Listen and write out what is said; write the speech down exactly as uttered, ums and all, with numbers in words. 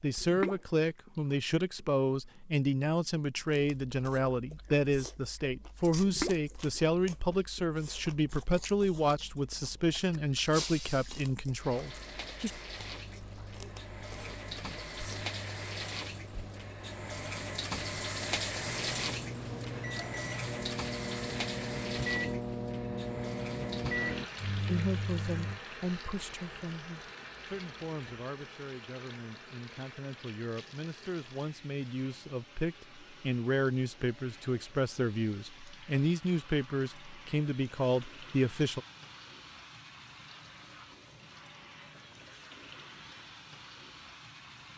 They serve a clique whom they should expose, and denounce and betray the generality, that is, the state, for whose sake the salaried public servants should be perpetually watched with suspicion and sharply kept in control. In her bosom, and pushed her from him. Certain forms of arbitrary government in continental Europe, ministers once made use of picked and rare newspapers to express their views, and these newspapers came to be called the official.